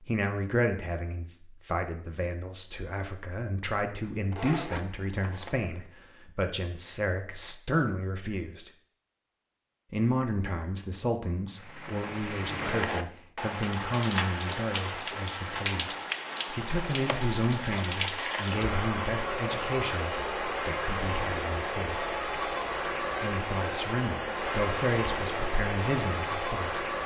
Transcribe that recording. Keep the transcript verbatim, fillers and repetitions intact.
He now regretted having invited the Vandals to Africa, and tried to induce them to return to Spain, but Genseric sternly refused. In modern times, the sultans, or rulers of Turkey, have been commonly regarded as the Caliph. He took him into his own family and gave him the best education that could be had in the city. In the thought of surrender, Belisarius was preparing his men for flight.